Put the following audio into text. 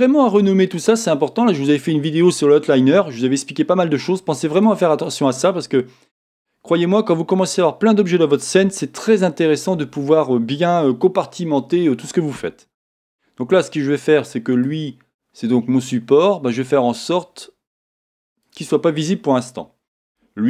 Vraiment à renommer tout ça, c'est important. Là, je vous avais fait une vidéo sur le Hotliner, je vous avais expliqué pas mal de choses. Pensez vraiment à faire attention à ça parce que, croyez-moi, quand vous commencez à avoir plein d'objets dans votre scène, c'est très intéressant de pouvoir bien compartimenter tout ce que vous faites. Donc là, ce que je vais faire, c'est que lui, c'est donc mon support. Je vais faire en sorte qu'il ne soit pas visible pour l'instant.